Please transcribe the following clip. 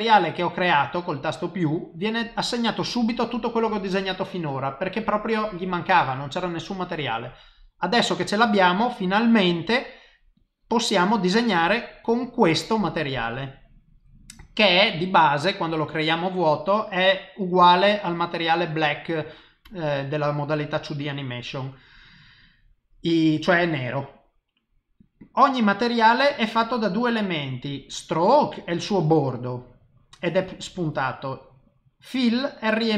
materiale che ho creato col tasto più viene assegnato subito a tutto quello che ho disegnato finora, perché proprio gli mancava, non c'era nessun materiale. Adesso che ce l'abbiamo, finalmente possiamo disegnare con questo materiale, che è di base, quando lo creiamo vuoto, è uguale al materiale black della modalità 2D animation, cioè è nero. Ogni materiale è fatto da due elementi: stroke è il suo bordo ed è spuntato, fill è il